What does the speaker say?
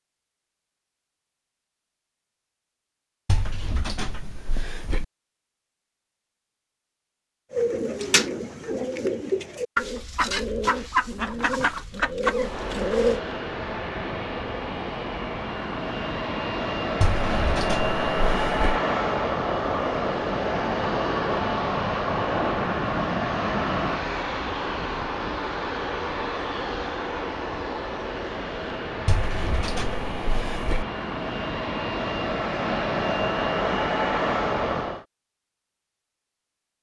(no speech)